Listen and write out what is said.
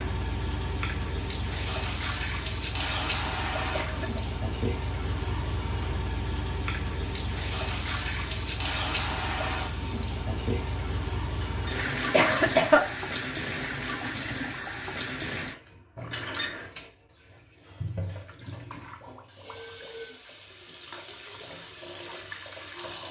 Okay. Okay.